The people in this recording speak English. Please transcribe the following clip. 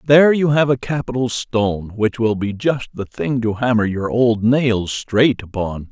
There you have a capital stone, which will be just the thing to hammer your old nails straight upon.